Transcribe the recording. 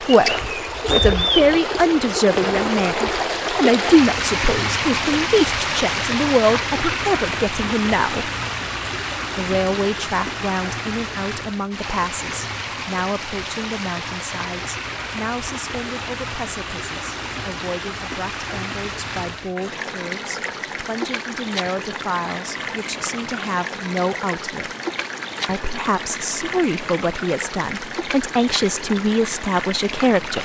Well, it's a very undeserving young man, and I do not suppose he has the least chance in the world of his ever getting him now." The railway track wound in and out among the passes, now approaching the mountain sides, now suspended over precipices, avoided abrupt ambers by bold curves, plunging into narrow defiles which seemed to have no outlet. Perhaps sorry for what he has done, and anxious to re-establish a character,